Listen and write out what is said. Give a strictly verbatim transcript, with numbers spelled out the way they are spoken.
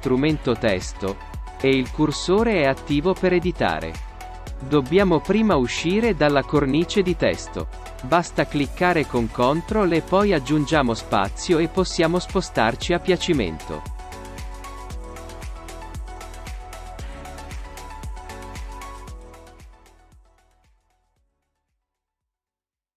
strumento testo, e il cursore è attivo per editare. Dobbiamo prima uscire dalla cornice di testo. Basta cliccare con control e poi aggiungiamo spazio e possiamo spostarci a piacimento.